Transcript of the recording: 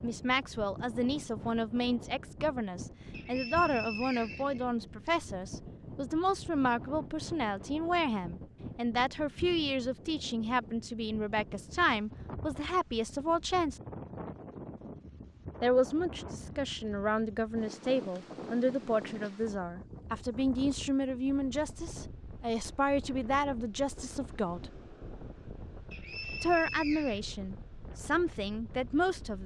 Miss Maxwell, as the niece of one of Maine's ex-governors and the daughter of one of Boydon's professors, was the most remarkable personality in Wareham, and that her few years of teaching happened to be in Rebecca's time was the happiest of all chances. There was much discussion around the governor's table under the portrait of the Tsar. After being the instrument of human justice, I aspire to be that of the justice of God. To her admiration, something that most of